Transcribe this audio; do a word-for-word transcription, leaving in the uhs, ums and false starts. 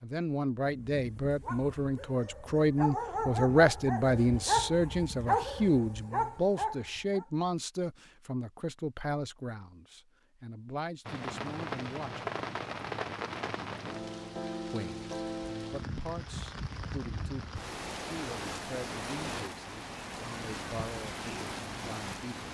Then one bright day, Bert, motoring towards Croydon, was arrested by the insurgents of a huge, bolster-shaped monster from the Crystal Palace grounds, and obliged to dismount and watch it. Wait, what parts, including two feet of the spread of these cases, always borrow a few blind people?